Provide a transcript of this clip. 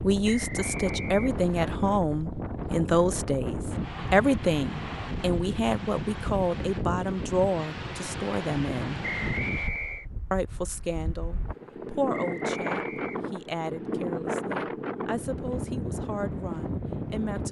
We used to stitch everything at home in those days, everything, and we had what we called a bottom drawer to store them in. Frightful scandal. Poor old chap, he added carelessly. I suppose he was hard run and meant to